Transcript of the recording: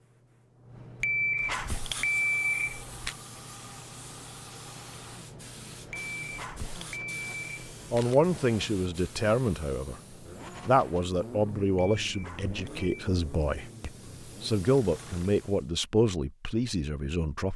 On one thing she was determined, however. That was that Aubrey Wallace should educate his boy. Sir Gilbert can make what disposal he pleases of his own property.